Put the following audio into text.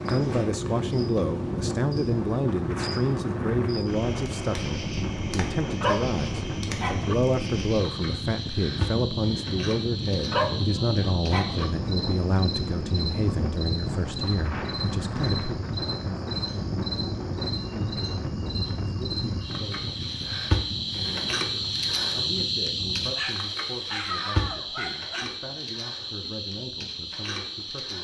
Stunned by the squashing blow, astounded and blinded with streams of gravy and wads of stuffing, he attempted to rise. But blow after blow from the fat pig fell upon his bewildered head. It is not at all likely that you will be allowed to go to New Haven during your first year, which is quite a pity. Regimentals with some of the superfluous